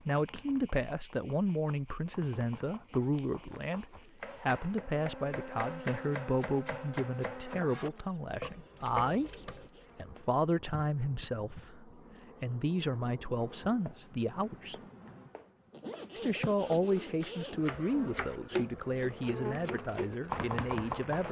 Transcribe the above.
Now it came to pass that one morning Princess Zenza, the ruler of the land, happened to pass by the cottage and heard Bobo being given a terrible tongue lashing. "I am Father Time himself, and these are my 12 sons, the Hours." Mr. Shaw always hastens to agree with those who declare he is an advertiser in an age of advertising.